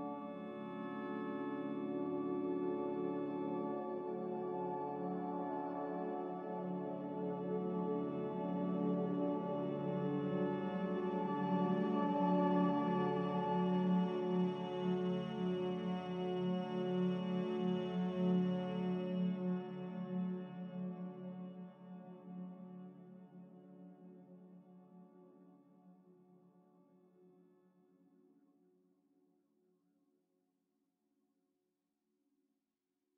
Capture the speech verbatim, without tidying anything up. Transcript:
(no speech)